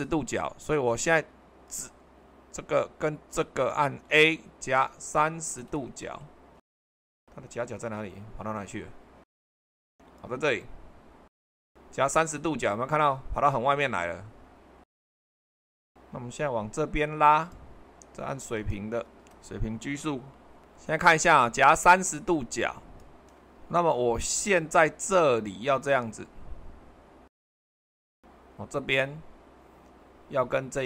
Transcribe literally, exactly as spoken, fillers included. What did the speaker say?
十度角，所以我现在只这个跟这个按 A 加三十度角，它的夹角在哪里？跑到哪里去了？好，在这里加三十度角，有没有看到？跑到很外面来了。那我们现在往这边拉，再按水平的水平居数。现在看一下啊，夹三十度角。那么我现在这里要这样子，我这边要跟这